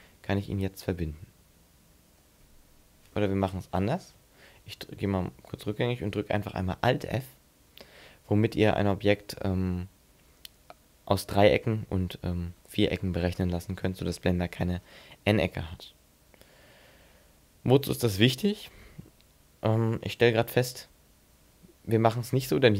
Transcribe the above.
kann ich ihn jetzt verbinden. Oder wir machen es anders. Ich gehe mal kurz rückgängig und drücke einfach einmal Alt-F, womit ihr ein Objekt aus Dreiecken und Vierecken berechnen lassen könnt, sodass Blender keine N-Ecke hat. Wozu ist das wichtig? Ich stelle gerade fest, wir machen es nicht so, denn